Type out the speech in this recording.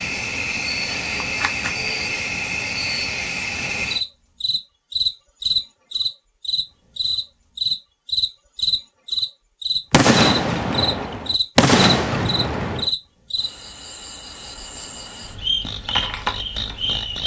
(no speech)